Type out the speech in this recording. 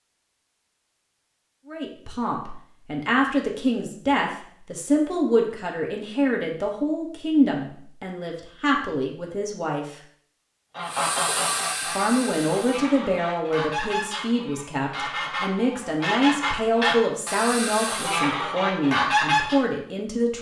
Great pomp, and after the king's death, the simple woodcutter inherited the whole kingdom and lived happily with his wife. Farmer went over to the barrel where the pig's feed was kept and mixed a nice pail full of sour milk with some cornmeal and poured it into the